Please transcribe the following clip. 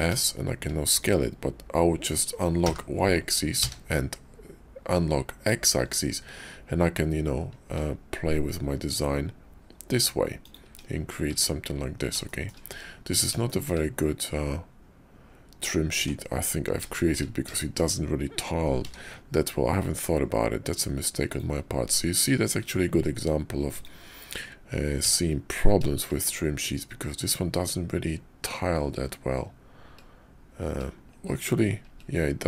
S and I can now scale it, but I would just unlock y-axis and unlock x-axis, and I can, you know, play with my design this way and create something like this. Okay, this is not a very good trim sheet I think I've created, because it doesn't really tile that well. I haven't thought about it. That's a mistake on my part. So you see, that's actually a good example of seeing problems with trim sheets, because this one doesn't really tile that well. Actually, yeah, it does.